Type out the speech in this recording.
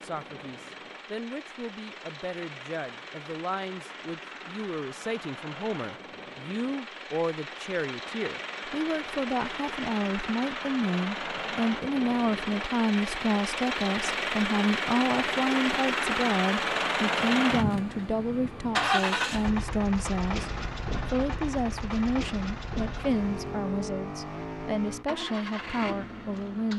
Socrates. Then which will be a better judge of the lines which you were reciting from Homer, you or the charioteer? We worked for about half an hour with night and noon, and in an hour from the time the squall struck us, from having all our flying kites abroad, we came down to double-reefed topsails and storm sails, fully possessed with the notion that Finns are wizards, and especially have power over wind.